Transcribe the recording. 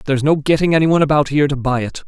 There's no getting anyone about here to buy it.